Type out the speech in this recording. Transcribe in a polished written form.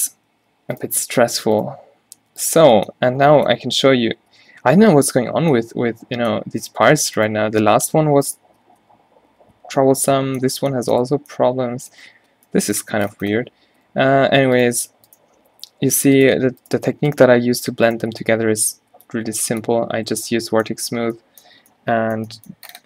a bit stressful. So, and now I can show you. I don't know what's going on with you know, these parts right now. The last one was troublesome. This one has also problems. This is kind of weird. Anyways, you see the technique that I use to blend them together is really simple. I just use Vortex Smooth and